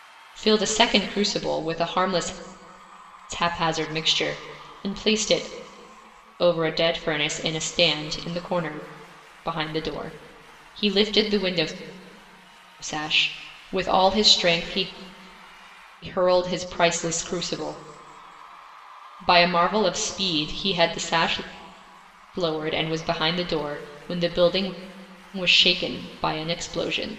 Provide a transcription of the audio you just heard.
filled a second crucible with a harmless haphazard mixture, and placed it over a dead furnace in a stand in the corner behind the door. He lifted the window sash. With all his strength he hurled his priceless crucible. By a marvel of speed he had the sash lowered and was behind the door when the building was shaken by an explosion.